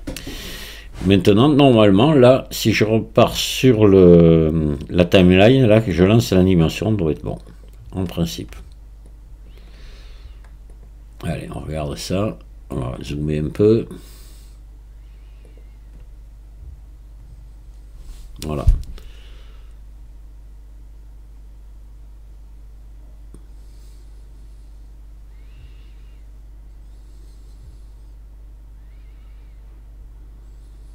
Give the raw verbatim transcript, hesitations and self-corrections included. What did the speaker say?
Maintenant, normalement, là, si je repars sur le, la timeline, là, que je lance l'animation, on doit être bon, en principe. Allez, on regarde ça. On va zoomer un peu. Voilà.